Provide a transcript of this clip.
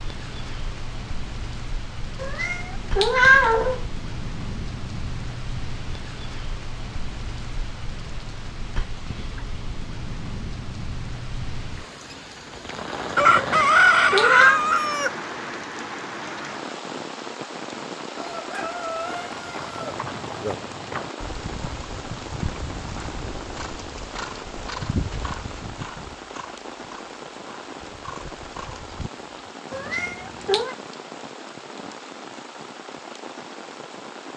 (no speech)